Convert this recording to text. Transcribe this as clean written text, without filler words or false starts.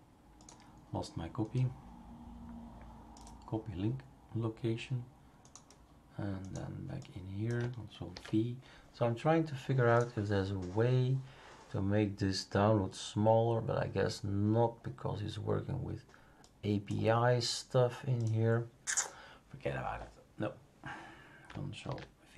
Lost my copy link location, and then back in here, Control V. So I'm trying to figure out if there's a way to make this download smaller, but I guess not, because he's working with API stuff in here. Forget about it. No. Control